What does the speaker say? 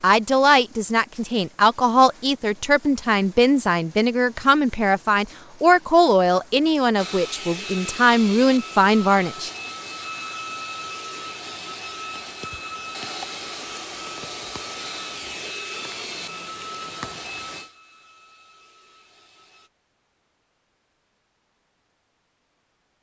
Delight does not contain alcohol, ether, turpentine, benzine, vinegar, common paraffine, or coal oil, any one of which will in time ruin fine varnish.